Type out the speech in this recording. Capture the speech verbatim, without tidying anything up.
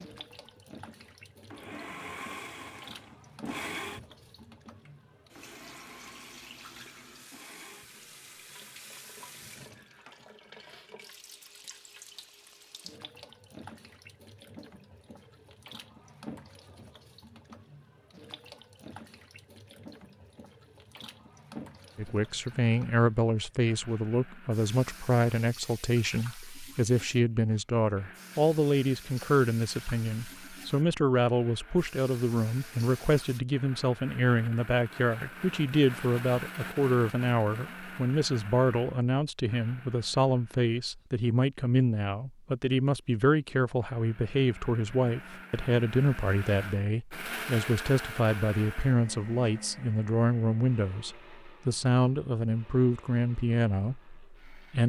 Bigwig, surveying Arabella's face with a look of as much pride and exultation as if she had been his daughter. All the ladies concurred in this opinion, so Mister Rattle was pushed out of the room and requested to give himself an airing in the backyard, which he did for about a quarter of an hour, when Missus Bardell announced to him with a solemn face that he might come in now, but that he must be very careful how he behaved toward his wife, that had a dinner party that day, as was testified by the appearance of lights in the drawing-room windows, the sound of an improved grand piano,